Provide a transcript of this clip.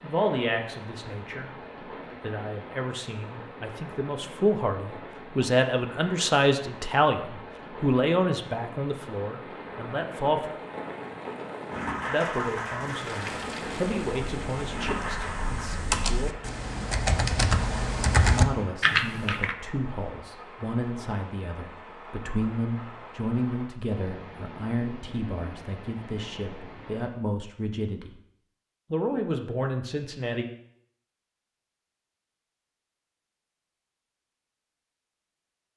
Of all the acts of this nature that I have ever seen, I think the most foolhardy was that of an undersized Italian who lay on his back on the floor and let fall upward at arm's length heavy weights upon his chest. The Nautilus is made up of 2 hulls, one inside the other. Between them, joining them together, are iron T-bars that give this ship the utmost rigidity. Leroy was born in Cincinnati,